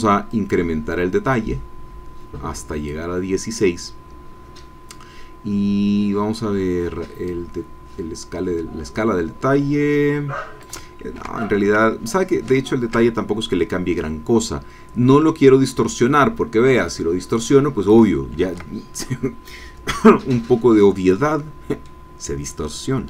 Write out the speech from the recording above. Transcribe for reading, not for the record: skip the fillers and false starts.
a incrementar el detalle hasta llegar a 16 y vamos a ver la escala del detalle. No, en realidad, ¿sabe qué? De hecho el detalle tampoco es que le cambie gran cosa. No lo quiero distorsionar porque vea, si lo distorsiono, pues obvio, ya un poco de obviedad se distorsiona.